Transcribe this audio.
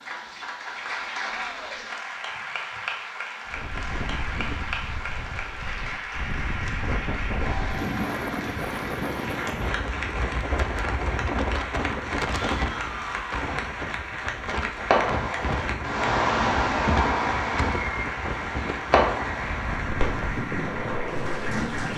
(no speech)